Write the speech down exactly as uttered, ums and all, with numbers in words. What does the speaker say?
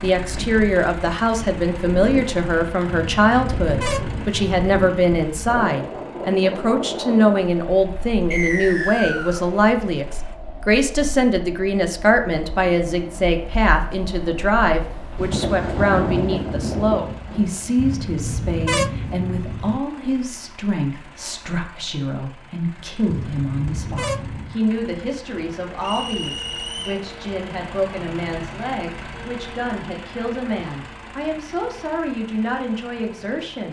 The exterior of the house had been familiar to her from her childhood, but she had never been inside, and the approach to knowing an old thing in a new way was a lively experience. Grace descended the green escarpment by a zigzag path into the drive, which swept round beneath the slope. He seized his spade and with all his strength struck Shiro and killed him on the spot. He knew the histories of all these. Which gin had broken a man's leg, which gun had killed a man. I am so sorry you do not enjoy exertion.